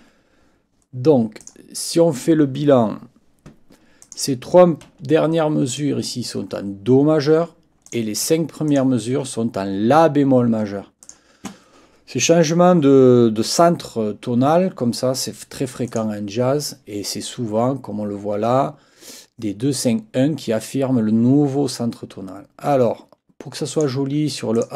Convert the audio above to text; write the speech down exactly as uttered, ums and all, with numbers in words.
Donc, si on fait le bilan, ces trois dernières mesures ici sont en Do majeur et les cinq premières mesures sont en La bémol majeur. Ces changements de, de centre tonal, comme ça, c'est très fréquent en jazz et c'est souvent, comme on le voit là, des deux cinq un qui affirment le nouveau centre tonal. Alors, pour que ça soit joli sur le